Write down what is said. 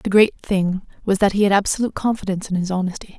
The great thing was that he had absolute confidence in his honesty.